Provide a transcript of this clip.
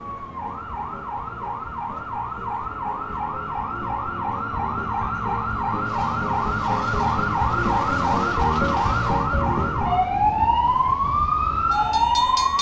(no speech)